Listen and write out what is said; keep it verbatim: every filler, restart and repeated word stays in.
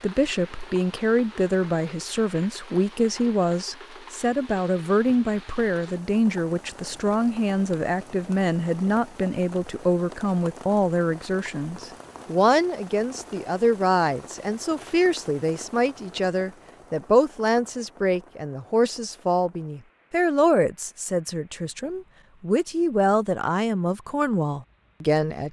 The bishop, being carried thither by his servants, weak as he was, set about averting by prayer the danger which the strong hands of active men had not been able to overcome with all their exertions. One against the other rides, and so fiercely they smite each other, that both lances break, and the horses fall beneath. Fair lords, said Sir Tristram, wit ye well that I am of Cornwall. Again at